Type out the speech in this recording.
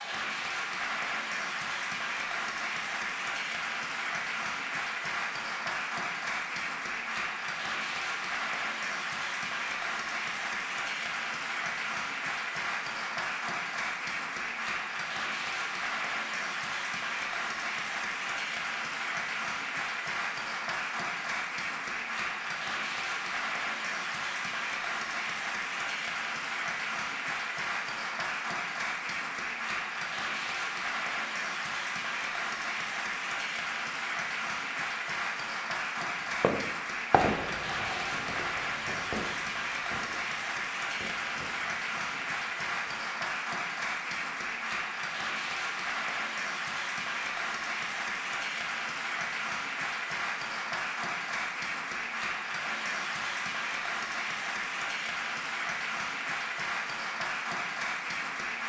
(no speech)